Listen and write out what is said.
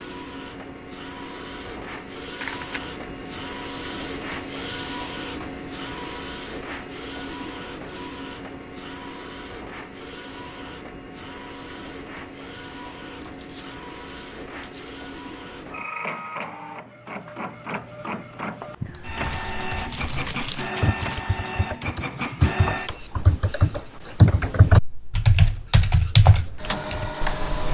(no speech)